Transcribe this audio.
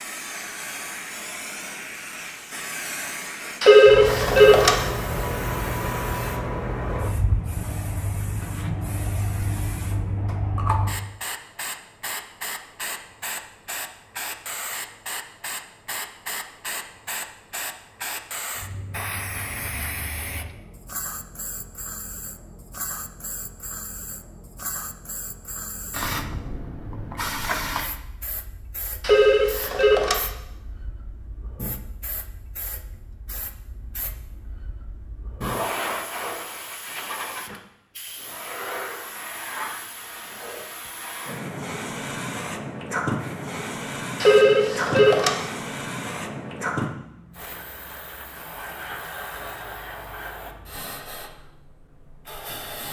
(no speech)